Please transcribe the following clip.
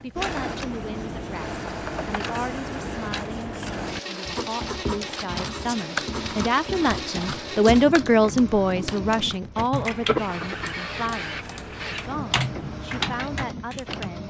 Before lunch in the winds at rest, and the gardens were smiling and sunny under the hot blue sky of summer. And after luncheon the Wendover girls and boys were rushing all over the garden cutting flowers. Gone, she found that other friend